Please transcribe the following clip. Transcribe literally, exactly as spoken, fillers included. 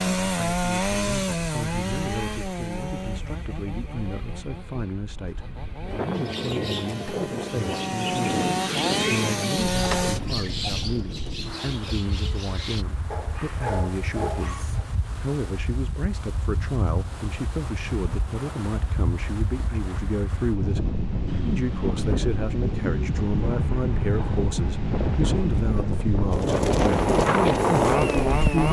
Constructively, even though it's so fine in a state. Inquiries about Moody and the doings of the White Woman kept Emily assured him. However, she was braced up for a trial, and she felt assured that whatever might come, she would be able to go through with it. In due course, they set out in a carriage drawn by a fine pair of horses, who soon devoured the few miles of the trail.